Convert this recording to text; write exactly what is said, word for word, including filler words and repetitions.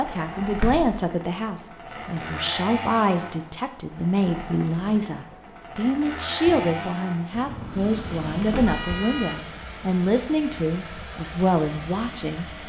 happened to glance up at the house, and her sharp eyes detected the maid Eliza standing shielded behind the half-closed blind of an upper window, and listening to, as well as watching,